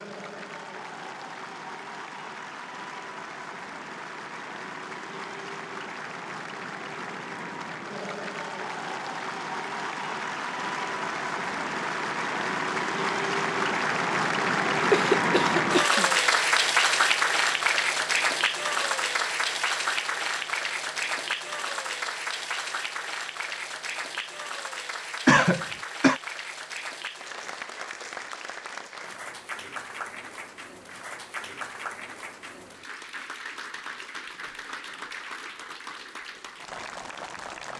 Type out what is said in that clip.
(no speech)